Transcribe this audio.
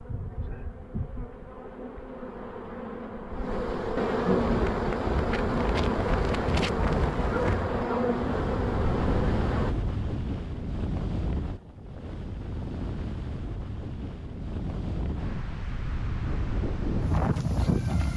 (no speech)